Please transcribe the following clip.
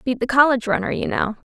Beat the college runner, you know.